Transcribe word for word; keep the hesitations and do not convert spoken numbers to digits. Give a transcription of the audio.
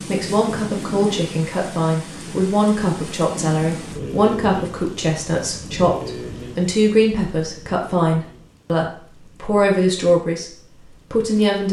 Mix one cup of cold chicken cut fine with one cup of chopped celery, one cup of cooked chestnuts chopped, and two green peppers cut fine. Pour over the strawberries. Put in the oven